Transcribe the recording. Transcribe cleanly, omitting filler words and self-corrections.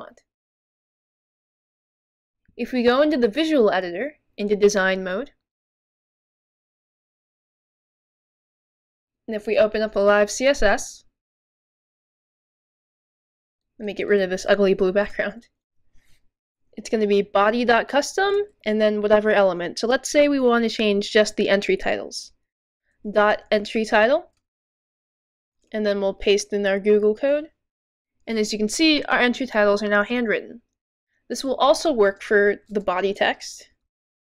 If we go into the visual editor, into design mode, and if we open up a live CSS, let me get rid of this ugly blue background. It's going to be body.custom and then whatever element. So let's say we want to change just the entry titles. .entry title, and then we'll paste in our Google code. And as you can see, our entry titles are now handwritten. This will also work for the body text.